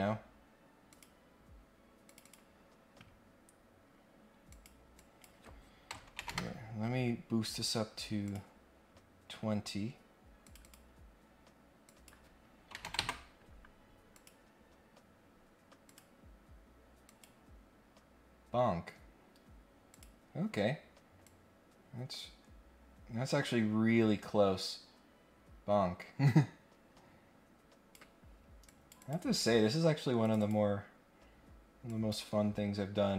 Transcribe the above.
know? Here, let me boost this up to 20. Bonk. Okay. That's actually really close. Bonk. I have to say, this is actually one of the most fun things I've done.